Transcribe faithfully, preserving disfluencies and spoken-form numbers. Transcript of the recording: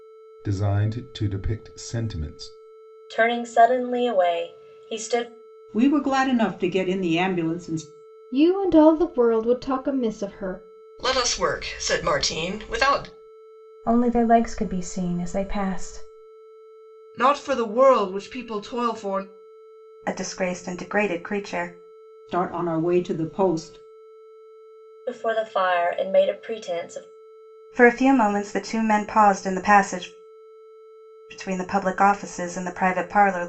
designed to depict sentiments. Turning suddenly away, he stood. We were glad enough to get in the ambulance and... You and all the world would talk amiss of her. Let us work, said Martine, without... Only their legs could be seen as they passed. Not for the world which people toil for. A disgraced and degraded creature. Start on our way to the post. Before the fire and made a pretense of... For a few moments the two men paused in the passage between the public offices and the private parlor.